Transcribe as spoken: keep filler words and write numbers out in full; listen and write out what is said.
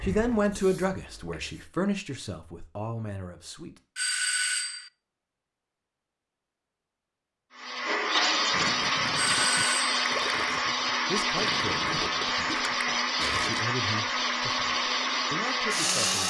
She then went to a druggist, where she furnished herself with all manner of sweet This quite good. She ordered him to fight. Do not put yourself in